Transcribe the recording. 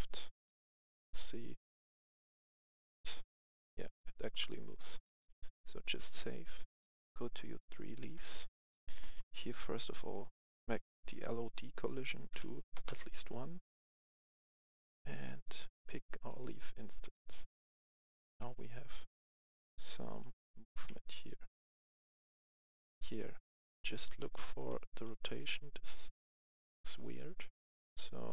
see. Yeah, it actually moves. So just save. Go to your 3 leaves. Here, first of all, make the LOD collision to at least 1. And pick our leaf instance. Now we have some movement here. Here, just look for the rotation. This is weird. So